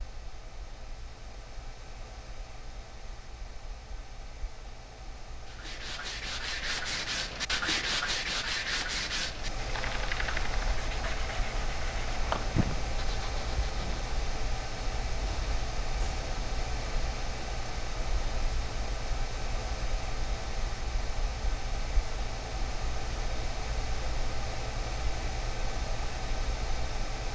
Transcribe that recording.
(no speech)